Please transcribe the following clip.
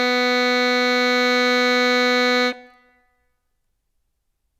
(no speech)